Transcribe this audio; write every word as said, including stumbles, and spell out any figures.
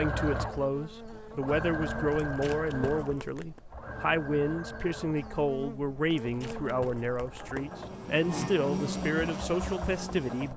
to its close. The weather was growing more and more winterly. High winds, piercingly cold, were raving through our narrow streets, and still the spirit of social festivity